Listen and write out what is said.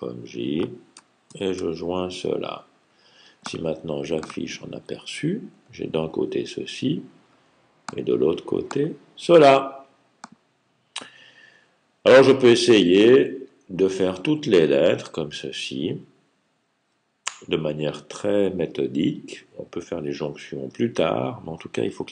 comme J, et je joins cela. Si maintenant j'affiche en aperçu, j'ai d'un côté ceci, et de l'autre côté cela. Alors je peux essayer de faire toutes les lettres comme ceci, de manière très méthodique. On peut faire les jonctions plus tard, mais en tout cas il faut